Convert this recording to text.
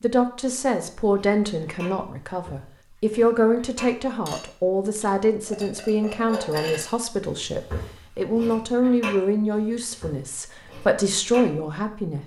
The doctor says poor Denton cannot recover. If you're going to take to heart all the sad incidents we encounter on this hospital ship, it will not only ruin your usefulness, but destroy your happiness.